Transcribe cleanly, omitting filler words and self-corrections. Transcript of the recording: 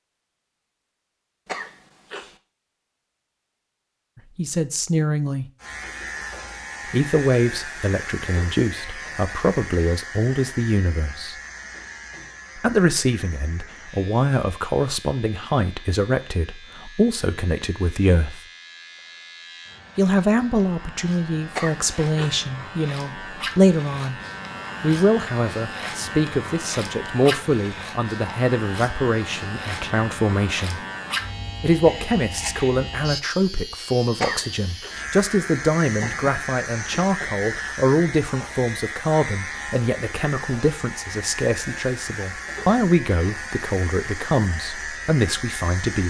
he said sneeringly. Ether waves, electrically induced, are probably as old as the universe. At the receiving end, a wire of corresponding height is erected, also connected with the Earth. You'll have ample opportunity for explanation, later on. We will, however, speak of this subject more fully under the head of evaporation and cloud formation. It is what chemists call an allotropic form of oxygen. Just as the diamond, graphite and charcoal are all different forms of carbon, and yet the chemical differences are scarcely traceable. The higher we go, the colder it becomes, and this we find to be